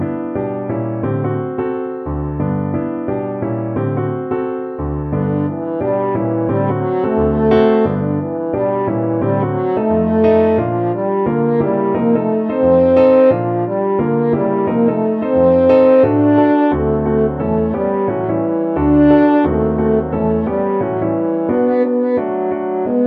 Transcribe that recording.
(no speech)